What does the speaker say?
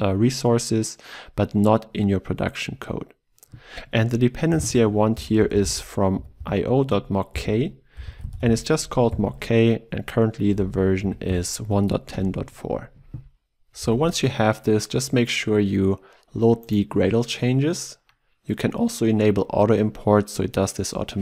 resources, but not in your production code. And the dependency I want here is from io.mock-k, and it's just called mock-k, and currently the version is 1.10.4. So once you have this, just make sure you load the Gradle changes. You can also enable auto import, so it does this automatically.